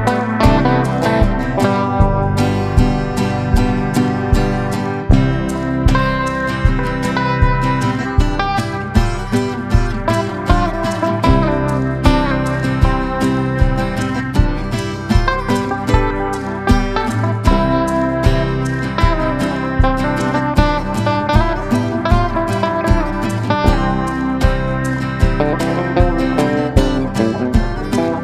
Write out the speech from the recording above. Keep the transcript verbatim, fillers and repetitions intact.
(no speech)